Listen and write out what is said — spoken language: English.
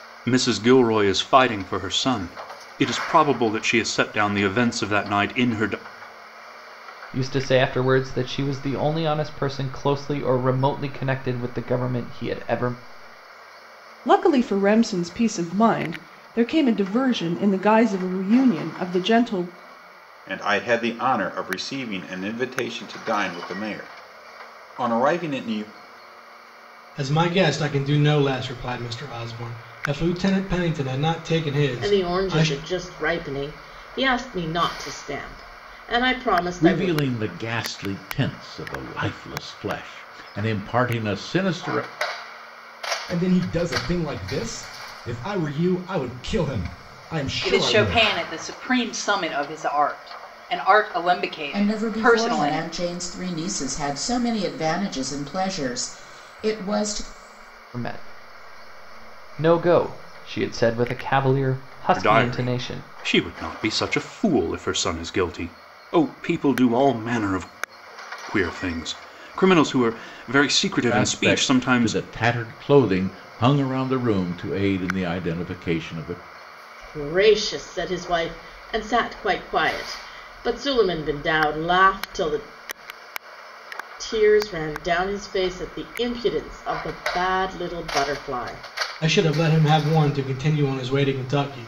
Mrs. Gilroy is fighting for her son. It is probable that she has set down the events of that night in her used to say afterwards that she was the only honest person closely or remotely connected with the government he had ever. Luckily for Remsen's peace of mind, there came a diversion in the guise of a reunion of the gentle. And I had the honor of receiving an invitation to dine with the mayor. On arriving at New. As my guest, I can do no less, replied Mr. Osborne. If Lieutenant Pennington had not taken his. And the oranges are just ripening. He asked me not to stand. And I promised revealing the ghastly tints of the lifeless flesh and imparting a sinister. And then he does a thing like this? If I were you, I would kill him. I am sure. It is Chopin at the supreme summit of his art, an art alembicated. And never before had Aunt Jane's 3 nieces had so many advantages and pleasures. It was to met. No go, she had said with a cavalier, husky intonation. She would not be such a fool if her son is guilty. Oh, people do all manner of queer things. Criminals who are very secretive in speech sometimes. The tattered clothing hung around the room to aid in the identification of the. Gracious, said his wife, and sat quite quiet. But Suleiman bin Daoud laughed till the tears ran down his face at the impudence of the bad little butterfly. I should have let him have one to continue on his way to Kentucky.